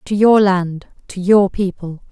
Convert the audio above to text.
to your land, to your people.